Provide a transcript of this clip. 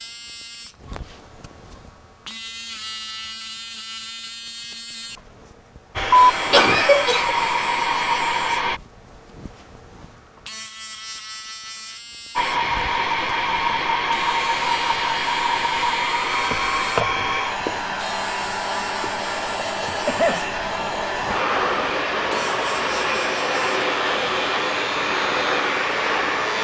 (no speech)